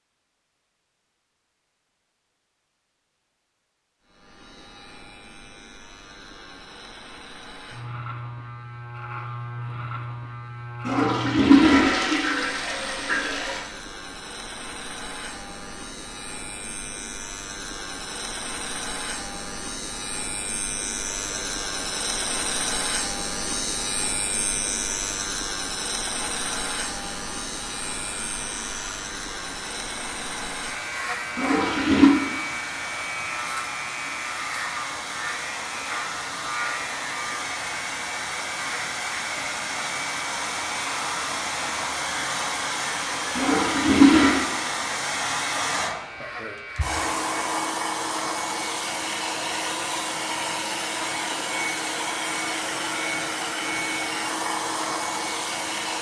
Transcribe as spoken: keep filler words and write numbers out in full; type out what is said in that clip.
(no speech)